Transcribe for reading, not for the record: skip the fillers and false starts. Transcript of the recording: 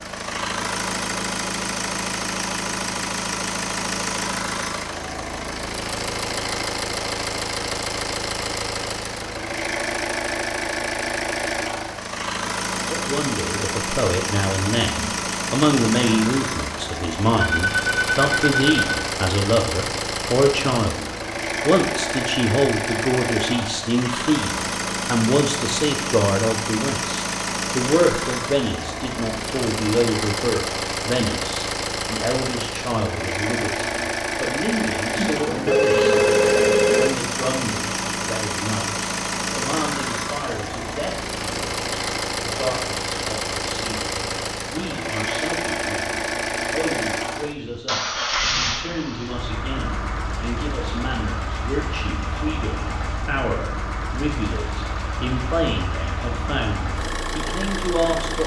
Wonder if a poet now and then, among the many movements of his mind, felt for thee as a lover or a child. Once did she hold the gorgeous East in fee, and was the safeguard of the West. The worth of Venice did not fall below her birth. Venice, the eldest child of liberty, but Lindon saw a when the drums that is night, commanding fires of death. We are self-defeated. Oh, raise us up, turn to us again, and give us manners, virtue, freedom, power, rivulets, in playing have found. He came to ask for